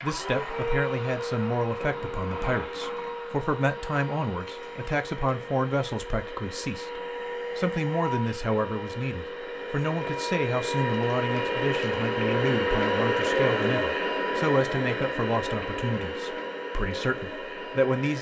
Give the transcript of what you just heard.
This step apparently had some moral effect upon the pirates, for from that time onwards, attacks upon foreign vessels practically ceased. Something more than this, however, was needed, for no one could say how soon the marauding expeditions might be renewed upon a larger scale than ever, so as to make up for lost opportunities. Pretty certain that when these